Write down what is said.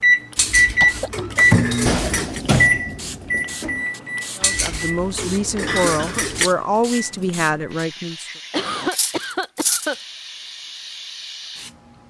Of the most recent coral were always to be had at Reichman Street.